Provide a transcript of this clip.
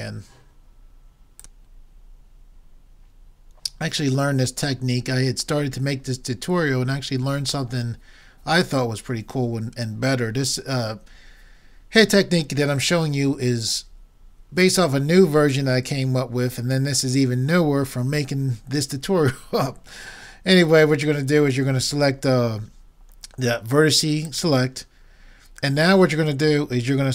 And I actually learned this technique. I had started to make this tutorial and actually learned something I thought was pretty cool and better. This head technique that I'm showing you is based off a new version that I came up with, and then this is even newer from making this tutorial up. Anyway, what you're going to do is you're going to select the vertice select, and now what you're going to do is you're going to